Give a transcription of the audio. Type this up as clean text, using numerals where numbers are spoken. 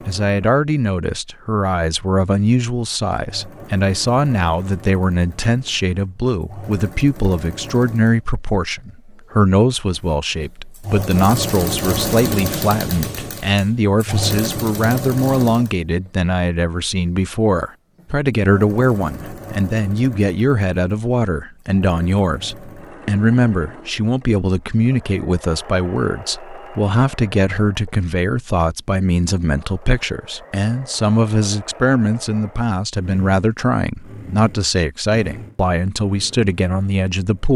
As I had already noticed, her eyes were of unusual size, and I saw now that they were an intense shade of blue, with a pupil of extraordinary proportion. Her nose was well-shaped, but the nostrils were slightly flattened, and the orifices were rather more elongated than I had ever seen before. Try to get her to wear one, and then you get your head out of water and don yours. And remember, she won't be able to communicate with us by words. We'll have to get her to convey her thoughts by means of mental pictures, and some of his experiments in the past have been rather trying, not to say exciting. Fly until we stood again on the edge of the pool.